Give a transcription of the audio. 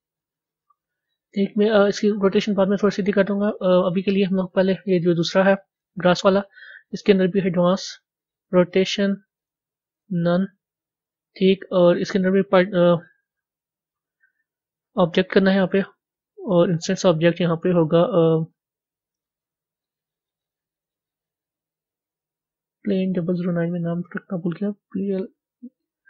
एक मैं इसकी रोटेशन बाद में थोड़ी सी दिखा दूंगा। अभी के लिए हम लोग पहले ये जो दूसरा है ग्रास वाला, इसके अंदर भी एडवांस रोटेशन नन, ठीक, और इसके अंदर भी ऑब्जेक्ट करना है यहाँ पे, और इंस्टेंस ऑब्जेक्ट यहाँ पे होगा प्लेन 009 में नाम रखना भूल गया,